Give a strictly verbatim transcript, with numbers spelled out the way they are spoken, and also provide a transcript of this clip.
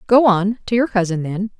Go on to your cousin then.